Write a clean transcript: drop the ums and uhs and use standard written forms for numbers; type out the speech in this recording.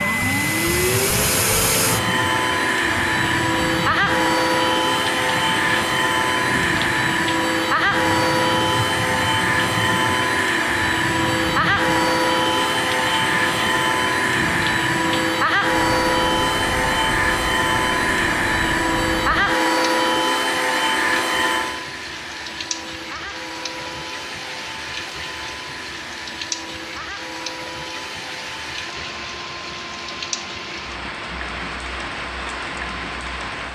(no speech)